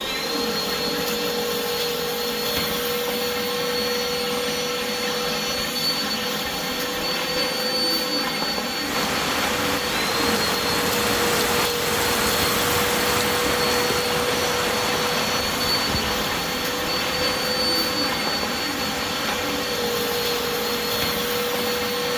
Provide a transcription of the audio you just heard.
(no speech)